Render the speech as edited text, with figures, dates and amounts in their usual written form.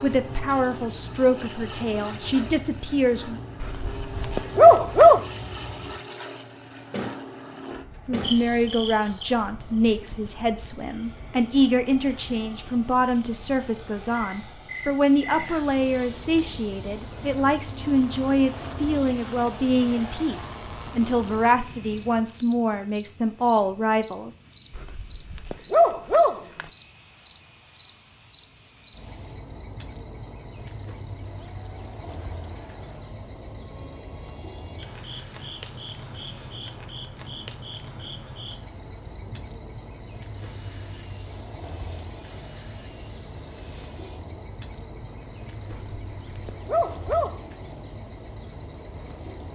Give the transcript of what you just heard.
With a powerful stroke of her tail, she disappears whose merry-go-round jaunt makes his head swim. An eager interchange from bottom to surface goes on, for when the upper layer is satiated, it likes to enjoy its feeling of well-being in peace, until voracity once more makes them all rivals.